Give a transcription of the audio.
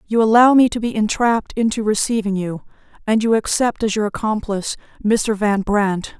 You allow me to be entrapped into receiving you, and you accept as your accomplice Mr. Van Brandt.